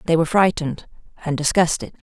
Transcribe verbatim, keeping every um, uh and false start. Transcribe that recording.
They were frightened and disgusted.